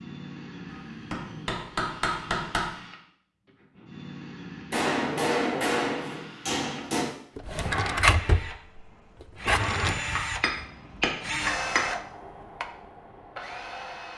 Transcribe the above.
(no speech)